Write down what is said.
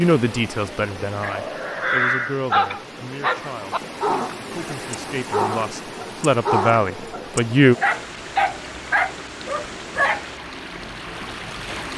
You know the details better than I. There was a girl there, a mere child, hoping to escape her lust, fled up the valley. But you...